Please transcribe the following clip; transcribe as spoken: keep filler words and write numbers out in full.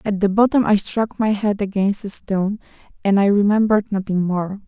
At the bottom I struck my head against a stone, and I remembered nothing more.